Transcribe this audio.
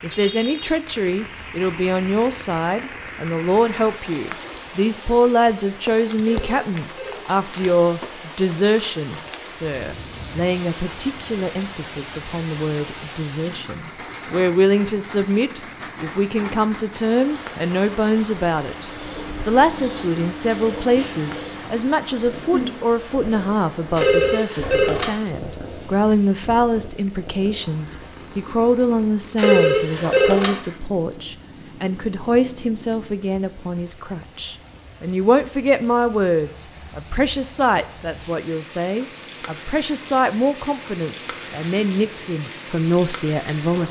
If there's any treachery, it'll be on your side, and the Lord help you. These poor lads have chosen me captain after your desertion, sir," laying a particular emphasis upon the word desertion. "We're willing to submit if we can come to terms, and no bones about it." The latter stood in several places, as much as a foot or a foot and a half above the surface of the sand. Growling the foulest imprecations, he crawled along the sand till he got hold of the porch, and could hoist himself again upon his crutch. "And you won't forget my words. A precious sight, that's what you'll say. A precious sight more confidence, and then nix him," from nausea and vomiting.